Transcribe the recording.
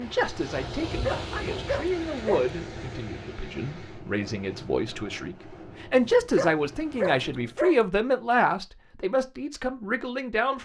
Just as I'd taken the highest tree in the wood, continued the pigeon, raising its voice to a shriek, and just as I was thinking I should be free of them at last, they must needs come wriggling down